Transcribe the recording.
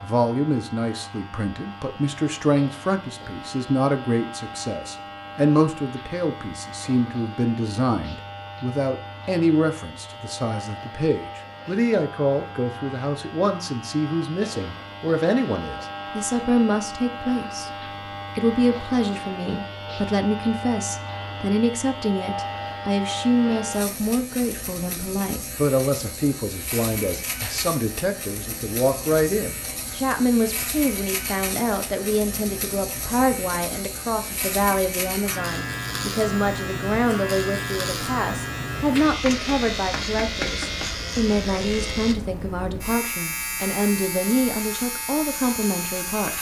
The volume is nicely printed, but Mr. Strang's frontispiece is not a great success, and most of the tailpieces seem to have been designed without any reference to the size of the page. "Liddy," I called, "go through the house at once and see who's missing, or if anyone is." "The supper must take place. It will be a pleasure for me, but let me confess that in accepting it, I have shewn myself more grateful than polite." "But unless a thief was as blind as some detectives, he could walk right in." "Chapman was pleased when he found out that we intended to go up to Paraguay and across the valley of the Amazon, because much of the ground over which we were to pass had not been covered by collectors. He made my niece time to think of our departure, and M. de Vigny undertook all the complimentary parts."